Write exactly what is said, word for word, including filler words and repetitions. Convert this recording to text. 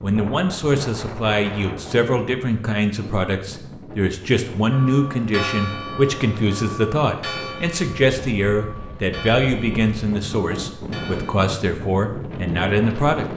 When the one source of supply yields several different kinds of products, there is just one new condition which confuses the thought and suggests the error that value begins in the source, with cost therefore, and not in the product.